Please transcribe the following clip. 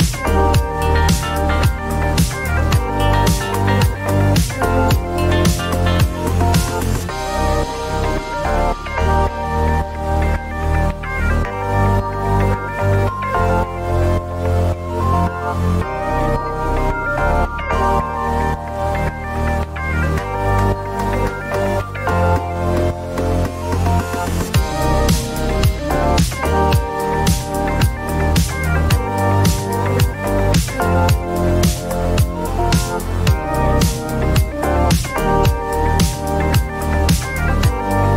(no speech)